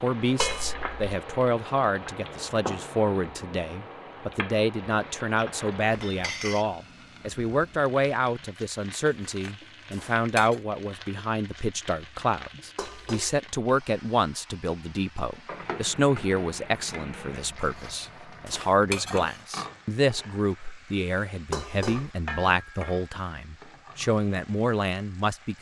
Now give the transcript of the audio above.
Poor beasts, they have toiled hard to get the sledges forward today, but the day did not turn out so badly after all. As we worked our way out of this uncertainty and found out what was behind the pitch-dark clouds, we set to work at once to build the depot. The snow here was excellent for this purpose, as hard as glass. This group, the air had been heavy and black the whole time, showing that more land must be